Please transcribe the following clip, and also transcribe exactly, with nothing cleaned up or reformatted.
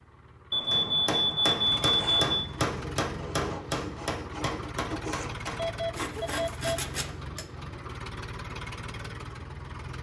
(no speech)